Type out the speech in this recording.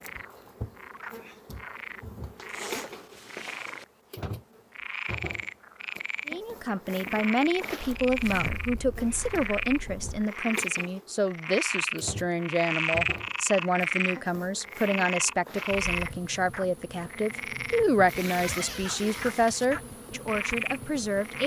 Being accompanied by many of the people of Mo, who took considerable interest in the prince's amusement. "So this is the strange animal," said one of the newcomers, putting on his spectacles and looking sharply at the captive. "Do you recognize the species, Professor?" Orchard of preserved